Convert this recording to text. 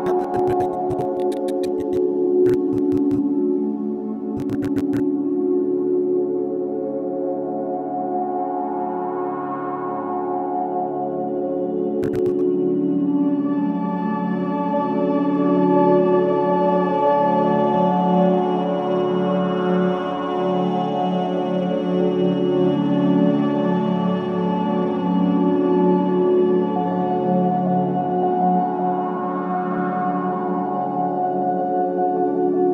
(no speech)